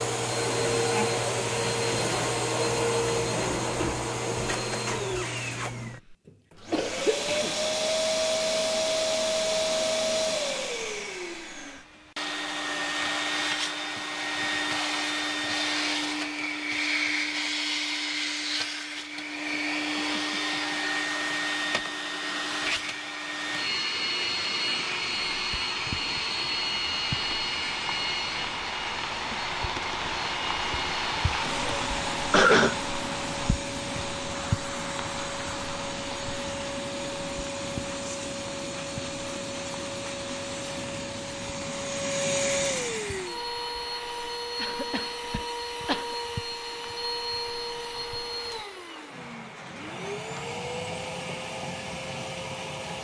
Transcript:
(no speech)